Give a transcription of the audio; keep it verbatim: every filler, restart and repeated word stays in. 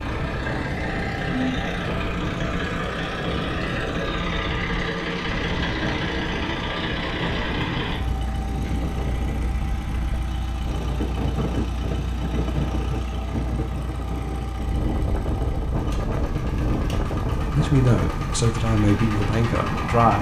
As we know, so that I may be your banker, dry